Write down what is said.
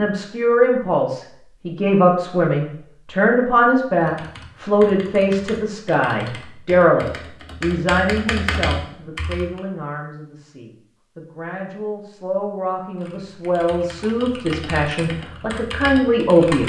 An obscure impulse, he gave up swimming, turned upon his back, floated face to the sky, derelict, resigning himself to the cradling arms of the sea. The gradual, slow rocking of the swells soothed his passion like a kindly opiate.